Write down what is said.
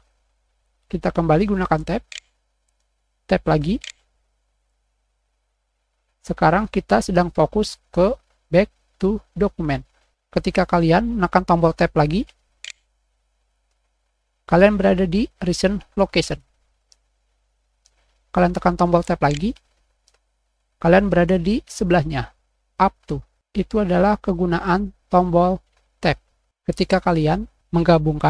Kita kembali gunakan tab. Tab lagi. Sekarang kita sedang fokus ke back to document. Ketika kalian menekan tombol tab lagi, kalian berada di recent location. Kalian tekan tombol tab lagi, kalian berada di sebelahnya, up to. Itu adalah kegunaan tombol tab. Ketika kalian menggabungkan